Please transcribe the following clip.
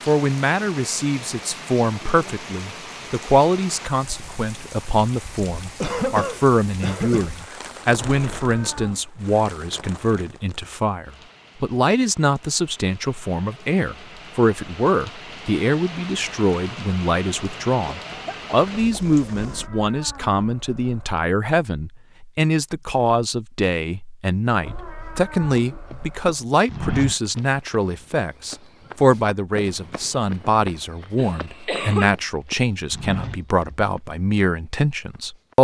For when matter receives its form perfectly, the qualities consequent upon the form are firm and enduring, as when, for instance, water is converted into fire. But light is not the substantial form of air, for if it were, the air would be destroyed when light is withdrawn. Of these movements, one is common to the entire heaven, and is the cause of day and night. Secondly, because light produces natural effects, for by the rays of the sun bodies are warmed, and natural changes cannot be brought about by mere intentions.